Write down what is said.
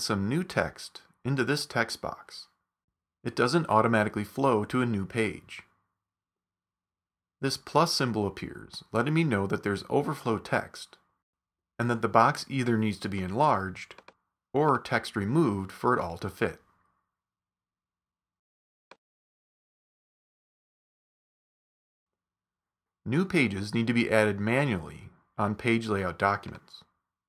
some new text into this text box, it doesn't automatically flow to a new page. This plus symbol appears, letting me know that there's overflow text, and that the box either needs to be enlarged or text removed for it all to fit. New pages need to be added manually on page layout documents.